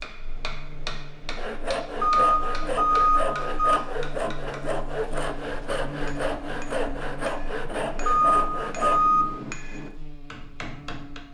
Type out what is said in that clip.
(no speech)